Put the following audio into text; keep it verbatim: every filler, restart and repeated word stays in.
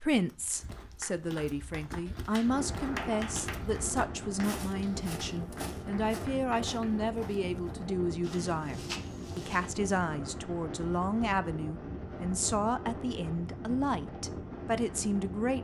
"Prince," said the lady frankly, "I must confess that such was not my intention, and I fear I shall never be able to do as you desire." He cast his eyes towards a long avenue and saw at the end a light, but it seemed a great